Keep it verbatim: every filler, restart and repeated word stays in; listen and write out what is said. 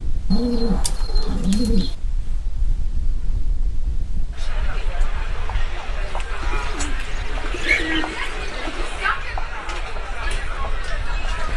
(no speech)